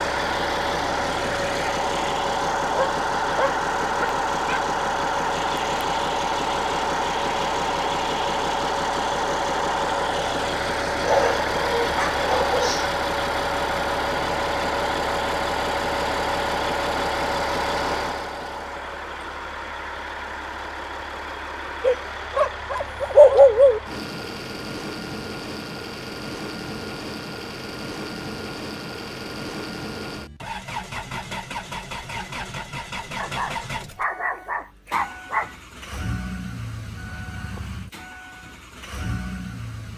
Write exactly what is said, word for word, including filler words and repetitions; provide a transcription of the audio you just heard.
(no speech)